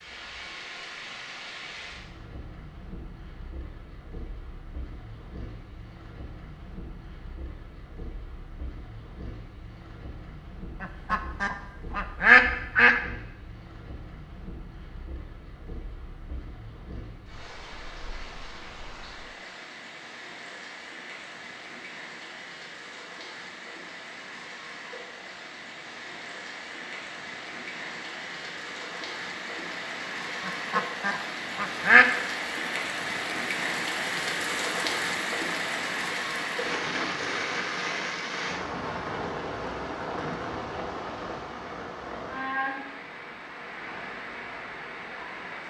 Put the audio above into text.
(no speech)